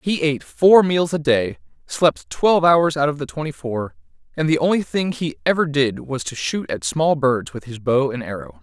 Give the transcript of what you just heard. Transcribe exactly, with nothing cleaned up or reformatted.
He ate four meals a day, slept twelve hours out of the twenty-four, and the only thing he ever did was to shoot at small birds with his bow and arrow.